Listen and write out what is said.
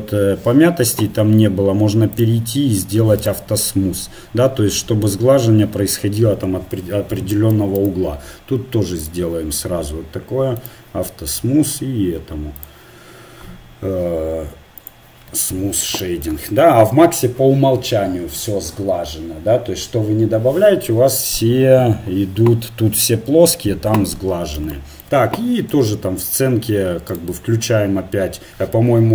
помятостей там не было, можно перейти и сделать автосмус, да, то есть чтобы сглаживание происходило там от определенного угла. Тут тоже сделаем сразу вот такое автосмус и этому смус шейдинг, да, а в Максе по умолчанию все сглажено, да, то есть что вы не добавляете, у вас все идут, тут все плоские, там сглаженные. Так, и тоже там в сценке как бы включаем опять, по-моему,